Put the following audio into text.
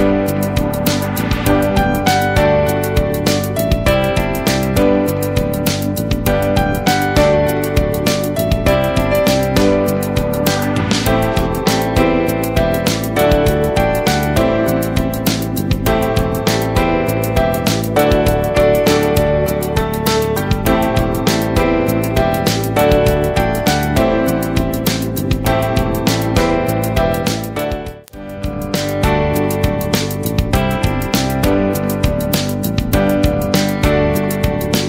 (no speech)